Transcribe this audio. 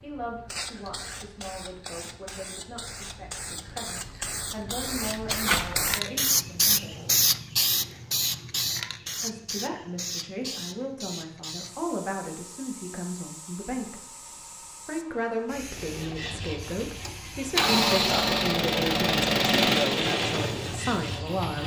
He loved to watch the small wood folk when they did not suspect his coming, and learn more and more of their interesting habits. As to that, Mr. Chase, I will tell my father all about it as soon as he comes home from the bank. Frank rather liked being made scapegoat. He certainly picked up the sign of alarm.